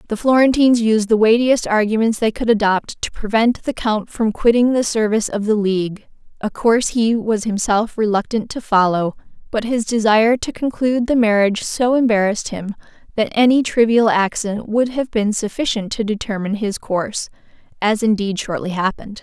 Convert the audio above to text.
The Florentines used the weightiest arguments they could adopt to prevent the Count from quitting the service of the League, a course he was himself reluctant to follow, but his desire to conclude the marriage so embarrassed him that any trivial accident would have been sufficient to determine his course, as indeed shortly happened.